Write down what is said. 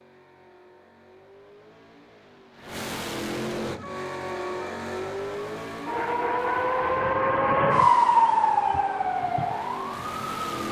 (no speech)